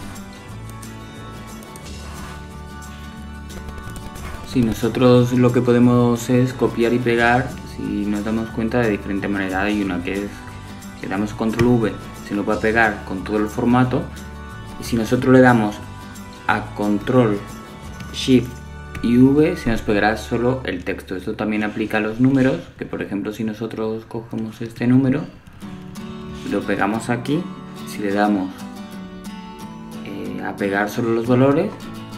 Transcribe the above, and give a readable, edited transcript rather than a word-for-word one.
Sí, nosotros lo que podemos es copiar y pegar, si nos damos cuenta, de diferente manera. Hay una que es que damos control V, se nos va a pegar con todo el formato, y si nosotros le damos a control shift y V se nos pegará solo el texto. Esto también aplica a los números, que por ejemplo si nosotros cogemos este número, lo pegamos aquí, si le damos a pegar solo los valores,